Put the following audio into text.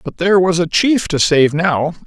But there was a chief to save now,